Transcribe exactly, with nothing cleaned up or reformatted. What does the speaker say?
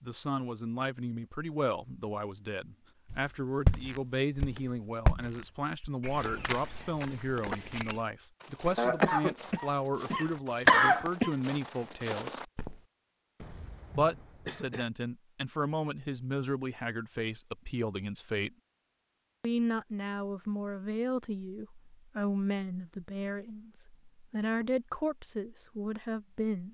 The sun was enlivening me pretty well, though I was dead. Afterwards, the eagle bathed in the healing well, and as it splashed in the water, drops fell on the hero and came to life. The quest for the plant, flower, or fruit of life is referred to in many folk tales. But, said Denton, and for a moment his miserably haggard face appealed against fate. Be not now of more avail to you, O men of the Barrens, than our dead corpses would have been.